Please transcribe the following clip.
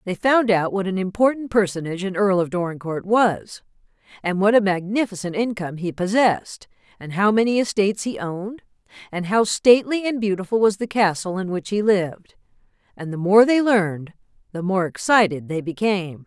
They found out what an important personage an Earl of Dorincourt was, and what a magnificent income he possessed, and how many estates he owned, and how stately and beautiful was the castle in which he lived. And the more they learned, the more excited they became.